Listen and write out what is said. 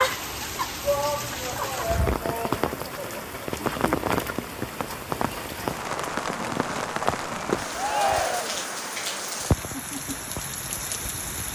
(no speech)